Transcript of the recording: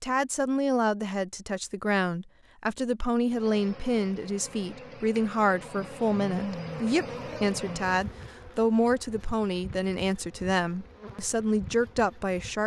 Tad suddenly allowed the head to touch the ground, after the pony had lain pinned at his feet, breathing hard for a full minute. "Yip," answered Tad, though more to the pony than in answer to them. Suddenly jerked up by a sharp